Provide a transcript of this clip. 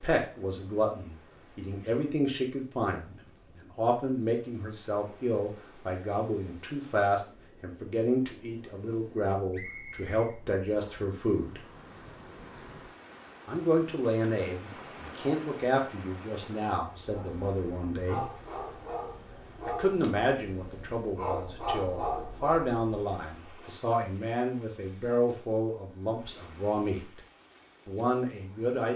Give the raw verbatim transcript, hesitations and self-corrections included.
Peck was a glutton, eating everything she could find, and often making herself ill by gobbling too fast and forgetting to eat a little gravel to help digest her food. "I'm going to lay an egg, and can't look after you just now," said the mother one day. I couldn't imagine what the trouble was till, far down the line, I saw a man with a barrow full of lumps of raw meat. "One a good idea?"